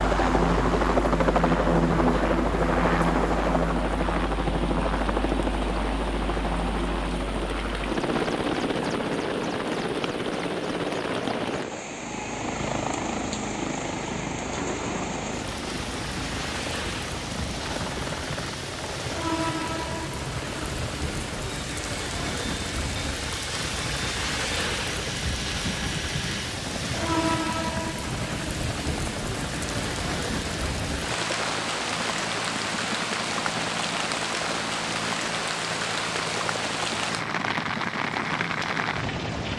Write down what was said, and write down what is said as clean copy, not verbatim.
(no speech)